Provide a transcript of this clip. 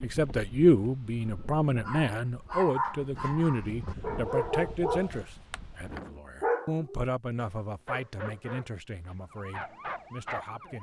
except that you, being a prominent man, owe it to the community to protect its interests," added the lawyer. "Won't put up enough of a fight to make it interesting, I'm afraid, Mr. Hopkins."